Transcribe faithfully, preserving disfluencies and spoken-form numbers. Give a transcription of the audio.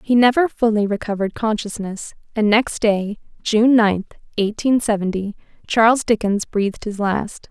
He never fully recovered consciousness, and next day, June ninth, eighteen seventy, Charles Dickens breathed his last.